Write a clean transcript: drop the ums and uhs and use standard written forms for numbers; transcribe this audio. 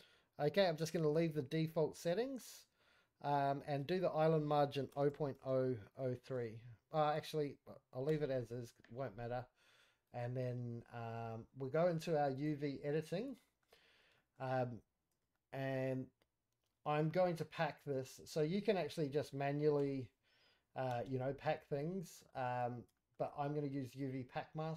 Okay, I'm just going to leave the default settings and do the island margin 0.003. Actually, I'll leave it as is, it won't matter. And then we'll go into our UV editing. And I'm going to pack this. So you can actually just manually, you know, pack things. But I'm going to use UV pack mask